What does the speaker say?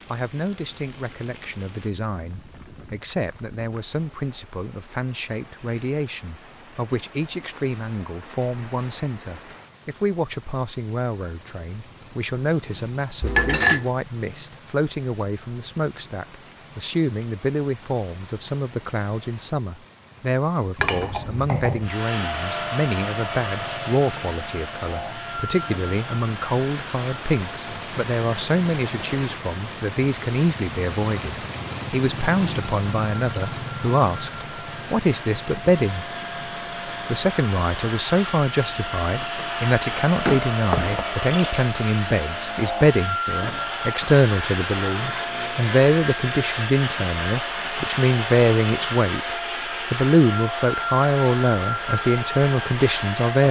I have no distinct recollection of the design, except that there was some principle of fan-shaped radiation, of which each extreme angle formed one centre. If we watch a passing railroad train, we shall notice a mass of fleecy white mist floating away from the smokestack, assuming the billowy forms of some of the clouds in summer. There are, of course, among bedding geraniums many of a bad, raw quality of colour, particularly among cold, hard pinks, but there are so many to choose from that these can easily be avoided. He was pounced upon by another, who asked, "What is this but bedding?" The second writer was so far justified in that it cannot be denied that any planting in beds is bedding here, external to the balloon, and vary the conditions internally, which means varying its weight. The balloon will float higher or lower as the internal conditions are varied.